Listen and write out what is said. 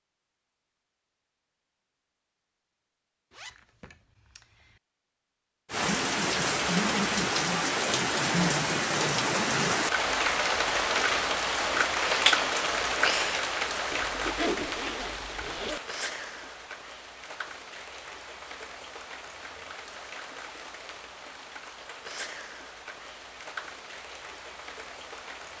(no speech)